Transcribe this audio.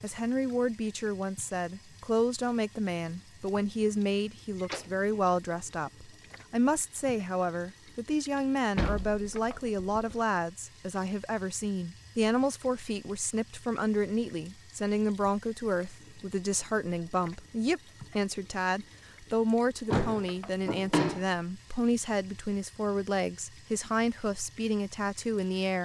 As Henry Ward Beecher once said, "Clothes don't make the man, but when he is made, he looks very well dressed up." I must say, however, that these young men are about as likely a lot of lads as I have ever seen. The animal's 4 feet were snipped from under it neatly, sending the bronco to earth with a disheartening bump. "Yip," answered Tad, though more to the pony than in answer to them, pony's head between his forward legs, his hind hoofs beating a tattoo in the air.